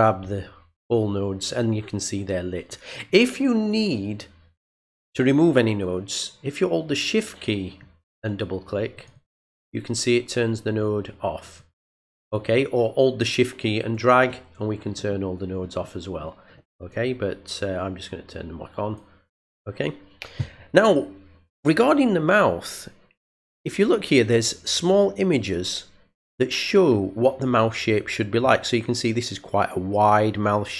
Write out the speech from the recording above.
grab the all nodes and you can see they're lit. If you need to remove any nodes, if you hold the shift key and double click, you can see it turns the node off. Okay, or hold the shift key and drag and we can turn all the nodes off as well. Okay, but I'm just going to turn them back on. Okay, now regarding the mouth, if you look here, there's small images that show what the mouth shape should be like. So you can see this is quite a wide mouth